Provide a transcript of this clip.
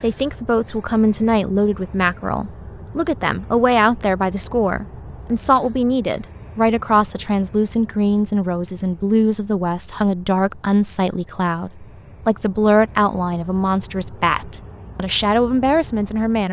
They think the boats will come in tonight loaded with mackerel. Look at them, away out there by the score. And salt will be needed. Right across the translucent greens and roses and blues of the west hung a dark, unsightly cloud, like the blurred outline of a monstrous bat. Not a shadow of embarrassment in her manner.